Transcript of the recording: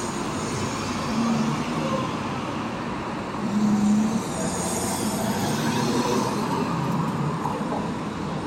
(no speech)